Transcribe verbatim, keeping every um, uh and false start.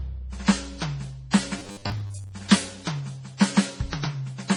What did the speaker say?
(no speech)